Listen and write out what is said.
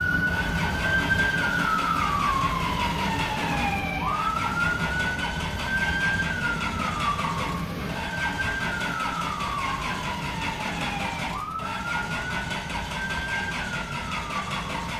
(no speech)